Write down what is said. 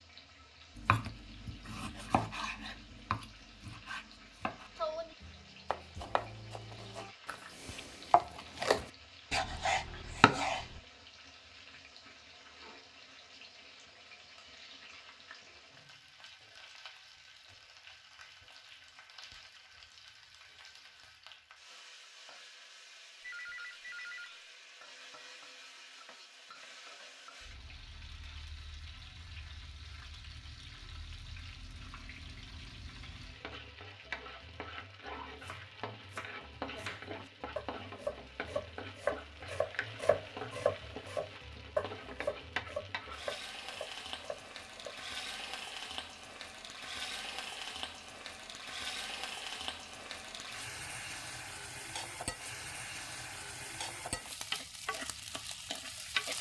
(no speech)